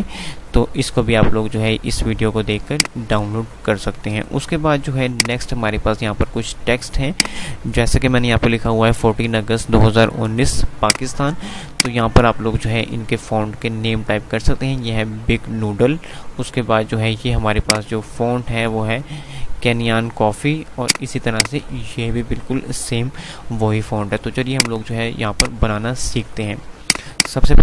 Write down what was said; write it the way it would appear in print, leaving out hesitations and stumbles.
तो इसको भी आप लोग जो है इस वीडियो को देखकर डाउनलोड कर सकते हैं। उसके बाद जो है नेक्स्ट हमारे पास यहाँ पर कुछ टेक्स्ट हैं, जैसे कि मैंने यहाँ पर लिखा हुआ है 14 अगस्त 2019 पाकिस्तान। तो यहाँ पर आप लोग जो है इनके फ़ॉन्ट के नेम टाइप कर सकते हैं। ये है बिग नूडल। उसके बाद जो है ये हमारे पास जो फ़ॉन्ट है वो है केनियन कॉफ़ी, और इसी तरह से ये भी बिल्कुल सेम वही फ़ॉन्ट है। तो चलिए हम लोग जो है यहाँ पर बनाना सीखते हैं। सबसे